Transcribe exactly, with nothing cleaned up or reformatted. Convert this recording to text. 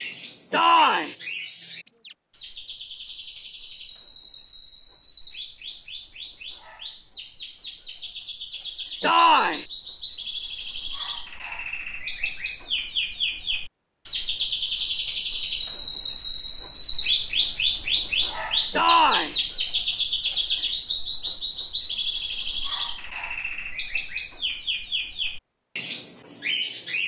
Die! Die! Die!